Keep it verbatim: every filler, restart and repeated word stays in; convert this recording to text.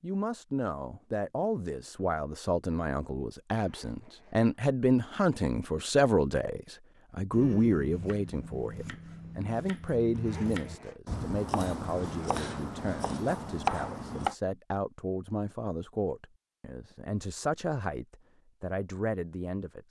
You must know that all this while the Sultan my uncle was absent, and had been hunting for several days, I grew weary of waiting for him, and having prayed his ministers to make my apology at his return, left his palace and set out towards my father's court, and to such a height that I dreaded the end of it.